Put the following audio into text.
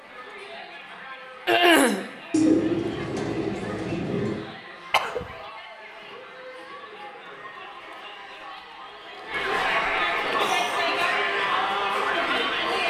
(no speech)